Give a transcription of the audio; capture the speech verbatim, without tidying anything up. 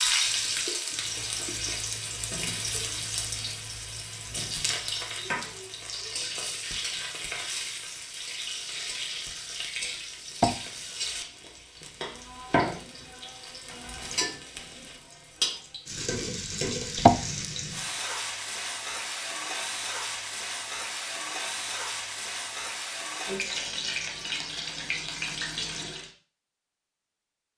(no speech)